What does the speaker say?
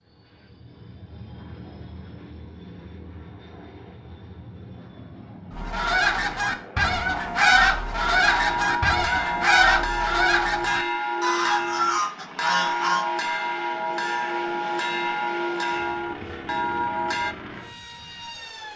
(no speech)